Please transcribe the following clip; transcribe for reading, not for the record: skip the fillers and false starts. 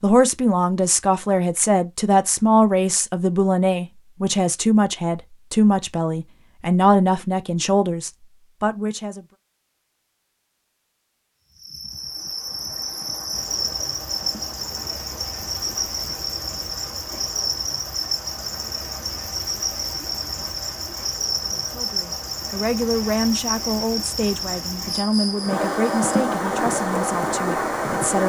The horse belonged, as Scaufflaire had said, to that small race of the Boulonnais, which has too much head, too much belly, and not enough neck and shoulders, but which has a... A regular ramshackle old stage wagon the gentleman would make a great mistake if he trusted himself to, etc.